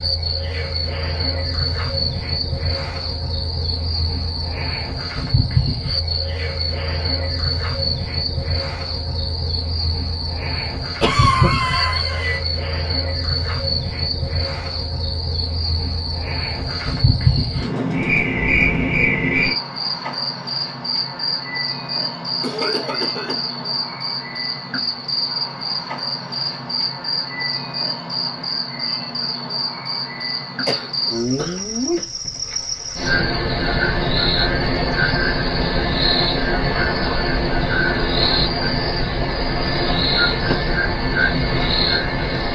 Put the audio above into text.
(no speech)